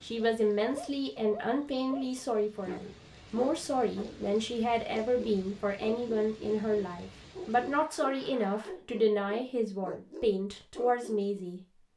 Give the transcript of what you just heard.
She was immensely and unfeignedly sorry for him, more sorry than she had ever been for anyone in her life, but not sorry enough to deny his warm pain towards Maisie.